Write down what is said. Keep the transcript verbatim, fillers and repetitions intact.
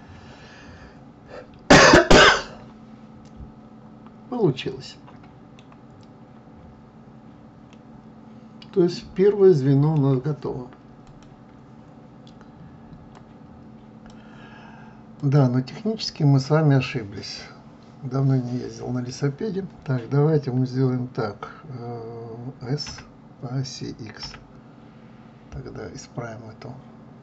Получилось. То есть первое звено у нас готово. Да, но технически мы с вами ошиблись. Давно не ездил на лесопеде. Так, давайте мы сделаем так. S по оси X. Тогда исправим эту